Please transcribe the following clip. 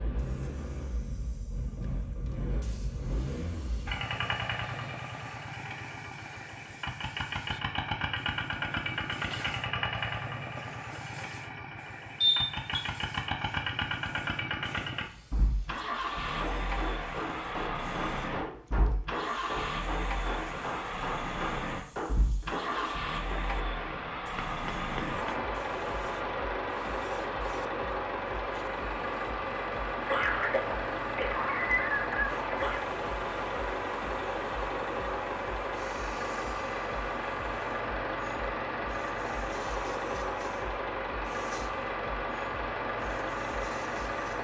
(no speech)